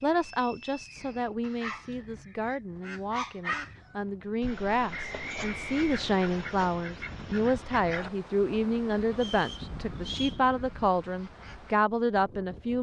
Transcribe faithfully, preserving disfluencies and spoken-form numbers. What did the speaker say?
Let us out just so that we may see this garden and walk in it on the green grass and see the shining flowers. He was tired. He threw Evening under the bench, took the sheep out of the cauldron, gobbled it up in a few